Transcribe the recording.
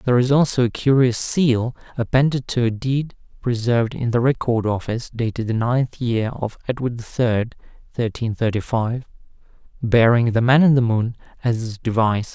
There is also a curious seal appended to a deed preserved in the Record Office dated the 9th year of Edward III, 1335, bearing the Man in the Moon as its device.